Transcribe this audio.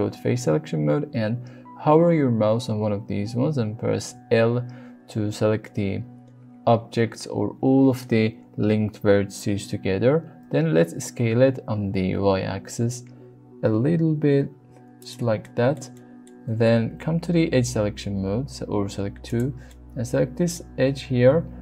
Go to face selection mode and hover your mouse on one of these ones and press L to select the objects or all of the linked vertices together. Then let's scale it on the y-axis a little bit, just like that. Then come to the edge selection mode or select 2 and select this edge here